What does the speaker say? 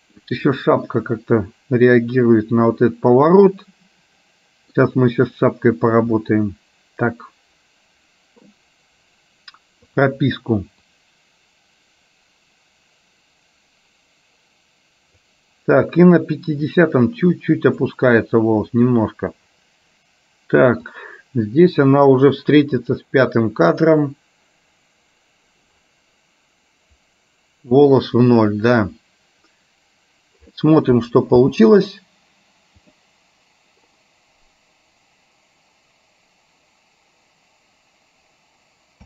Еще шапка как-то реагирует на вот этот поворот. Сейчас мы еще с шапкой поработаем. Так. Прописку. Так, и на 50-м чуть-чуть опускается волос, немножко. Так, здесь она уже встретится с 5-м кадром. Волос в 0, да. Смотрим, что получилось.